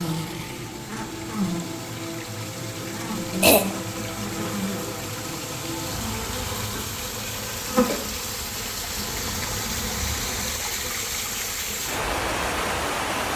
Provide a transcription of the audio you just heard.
(no speech)